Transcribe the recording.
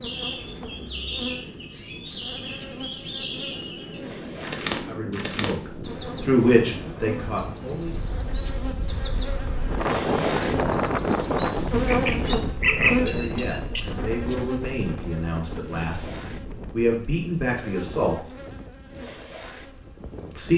Covered with smoke, through which they caught better yet, they will remain, he announced at last. We have beaten back the assault.